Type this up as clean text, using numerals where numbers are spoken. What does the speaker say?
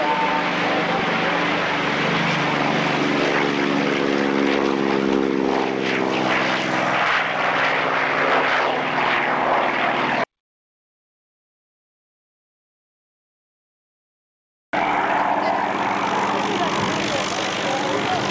(no speech)